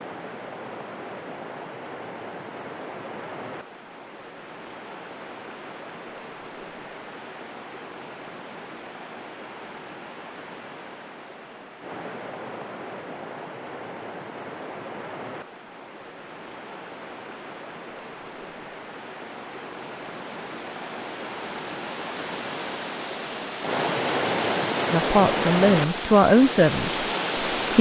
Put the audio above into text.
The pots and loan to our own servants.